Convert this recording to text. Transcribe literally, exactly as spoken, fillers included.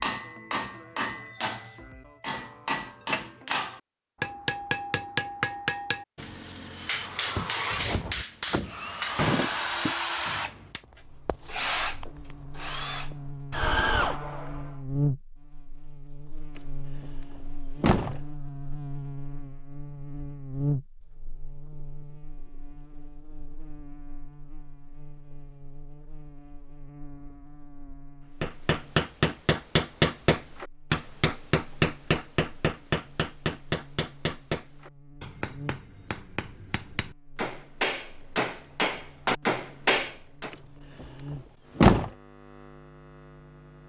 (no speech)